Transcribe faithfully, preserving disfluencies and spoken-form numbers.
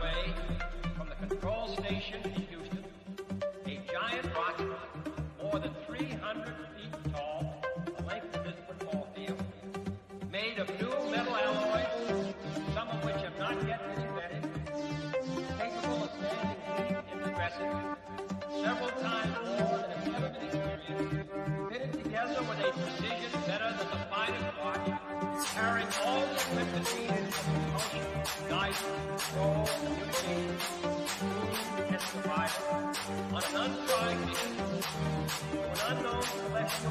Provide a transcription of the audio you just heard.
From the control station in Houston, a giant rocket, more than three hundred feet tall, the length of this football field, made of new metal alloys, some of which have not yet been invented, capable of standing in stresses, several times more than has ever been experienced, fitted together with a precision better than the finest rocket, carrying all the equipment needed for propulsion, guidance, control, communication, food, and survival on an untried mission to an unknown celestial